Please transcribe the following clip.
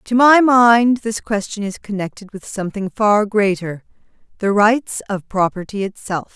To my mind, this question is connected with something far greater, the rights of property itself.